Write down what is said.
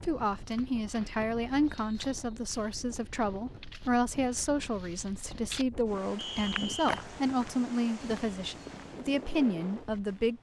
Too often he is entirely unconscious of the sources of trouble, or else he has social reasons to deceive the world and himself, and ultimately the physician. The opinion of the big